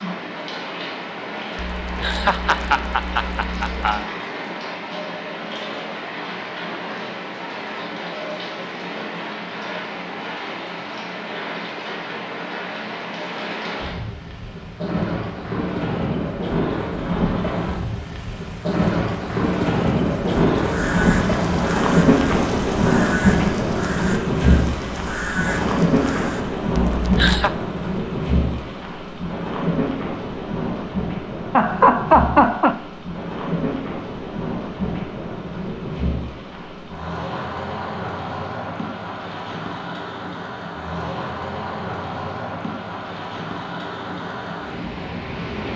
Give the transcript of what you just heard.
(no speech)